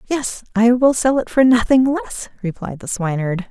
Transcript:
"Yes, I will sell it for nothing less," replied the swineherd.